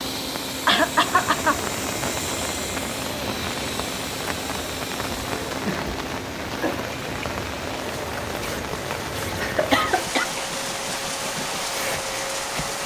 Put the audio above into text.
(no speech)